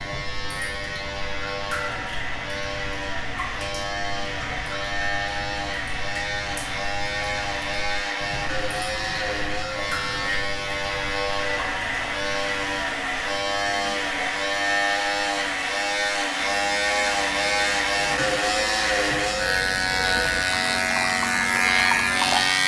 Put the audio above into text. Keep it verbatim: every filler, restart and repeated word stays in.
(no speech)